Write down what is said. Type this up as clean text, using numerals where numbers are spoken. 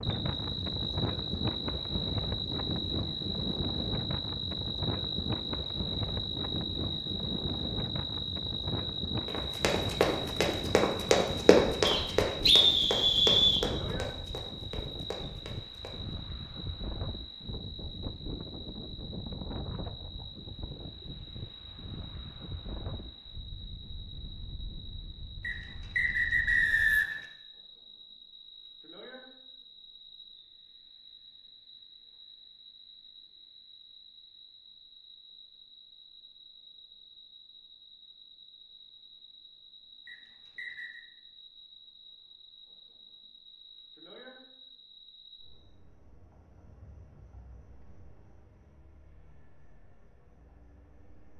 (no speech)